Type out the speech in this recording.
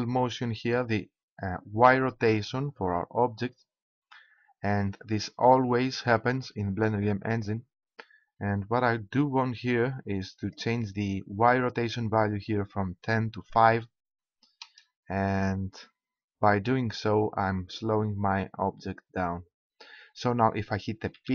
motion here, the Y rotation for our object, and this always happens in Blender Game Engine. And what I do want here is to change the Y rotation value here from 10 to 5, and by doing so I'm slowing my object down. So now if I hit the